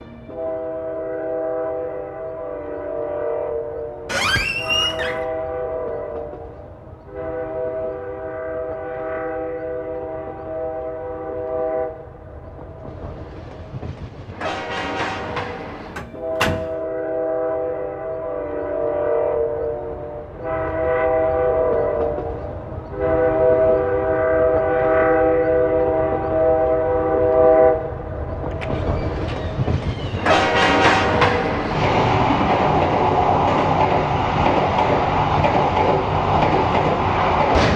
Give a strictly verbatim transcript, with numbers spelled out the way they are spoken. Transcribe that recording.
(no speech)